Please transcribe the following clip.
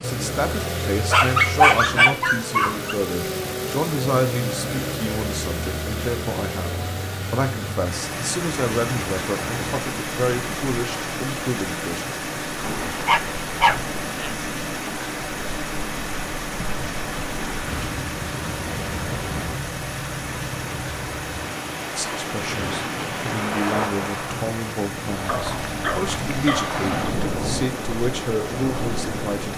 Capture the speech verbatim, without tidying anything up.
Since static placement, sure I shall not tease you any further. John desired me to speak to you on the subject, and therefore I have. But I confess, as soon as I read his letter, I thought it a very foolish, imprudent vision. These expressions in the language of Tom Bolt Manners, most immediately, the scene to which her movements invited